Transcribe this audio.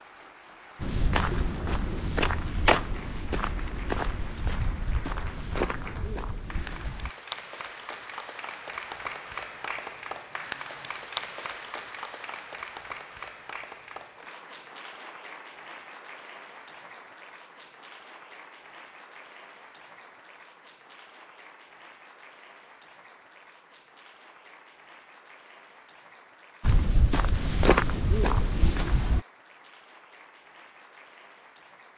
(no speech)